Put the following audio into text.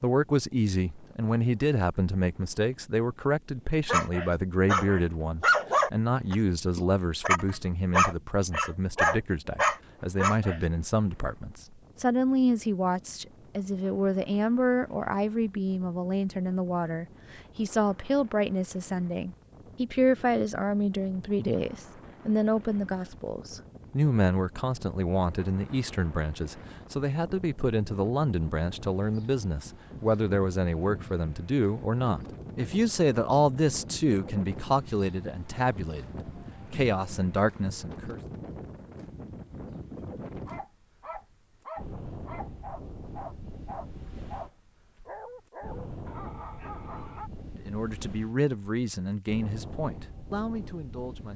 The work was easy, and when he did happen to make mistakes, they were corrected patiently by the grey-bearded one, and not used as levers for boosting him into the presence of Mr. Bickersdyke, as they might have been in some departments. Suddenly, as he watched, as if it were the amber or ivory beam of a lantern in the water, he saw a pale brightness ascending. He purified his army during 3 days, and then opened the Gospels. New men were constantly wanted in the eastern branches, so they had to be put into the London branch to learn the business, whether there was any work for them to do or not. If you say that all this too can be calculated and tabulated, chaos and darkness and curse. In order to be rid of reason and gain his point, allow me to indulge my